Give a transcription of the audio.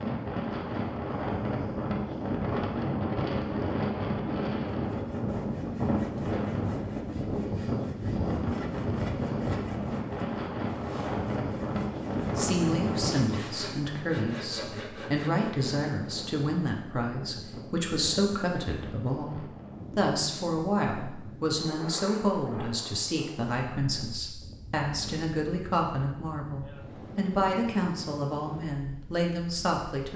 See leaps and leaps and curves, and right desirous to win that prize which was so coveted of all. Thus for a while was none so bold as to seek the high Princess, cast in a goodly coffin of marble, and by the counsel of all men laid them softly to